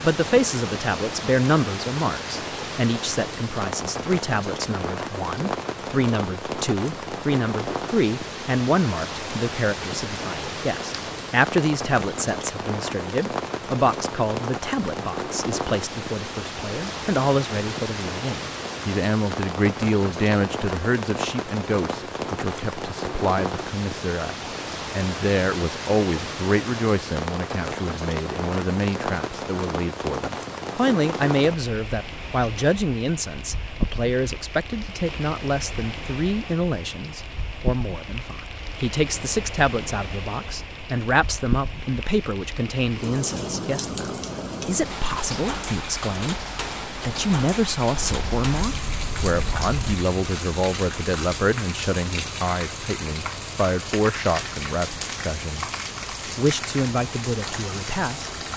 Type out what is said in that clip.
But the faces of the tablets bear numbers or marks, and each set comprises 3 tablets numbered 1, 3 numbered 2, 3 numbered 3, and 1 marked the character signifying the guest. After these tablet sets have been distributed, a box called the tablet box is placed before the first player, and all is ready for the real game. These animals did a great deal of damage to the herds of sheep and goats, which were kept to supply the commissariat, and there was always great rejoicing when a capture was made in one of the many traps that were laid for them. Finally, I may observe that while judging the incense, a player is expected to take not less than 3 inhalations, or more than 5. He takes the 6 tablets out of the box and wraps them up in the paper which contained the incense guest found. "Is it possible," he exclaimed, "that you never saw a silkworm moth?" Whereupon he leveled his revolver at the dead leopard, and shutting his eyes tightly, fired 4 shots in rapid succession. "Wish to invite the Buddha to a repast?"